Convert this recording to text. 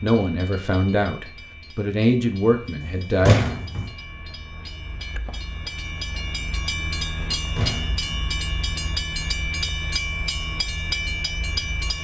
No one ever found out, but an aged workman had died.